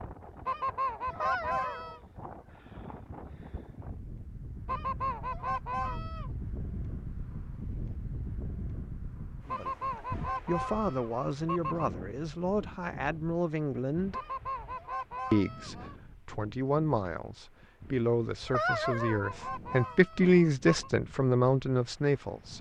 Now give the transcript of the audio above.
Your father was, and your brother is, Lord High Admiral of England. Leagues, 21 miles, below the surface of the earth, and 50 leagues distant from the mountain of Snæfellsnes.